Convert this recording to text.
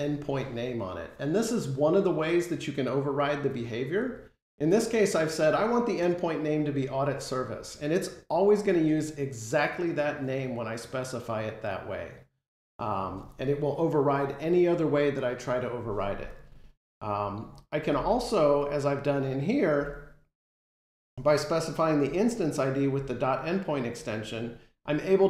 endpoint name on it. And this is one of the ways that you can override the behavior. In this case, I've said, I want the endpoint name to be audit service, and it's always going to use exactly that name when I specify it that way. And it will override any other way that I try to override it. I can also, as I've done in here, by specifying the instance ID with the .endpoint extension, I'm able